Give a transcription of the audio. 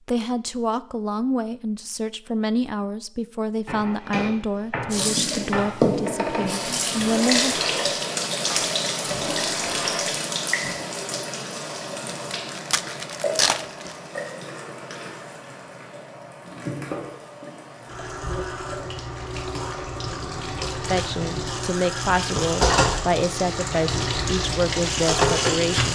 They had to walk a long way and to search for many hours before they found the iron door through which the dwarf had disappeared. And when they had to make possible by its sacrifice, each worker's death preparation.